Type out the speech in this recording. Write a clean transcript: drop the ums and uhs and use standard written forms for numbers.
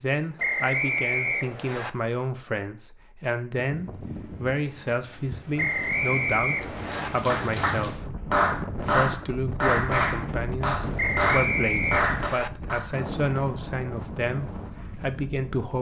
Then I began thinking of my own friends, and then, very selfishly, no doubt, about myself. First to look where my companions were placed, but as I saw no sign of them, I began to hope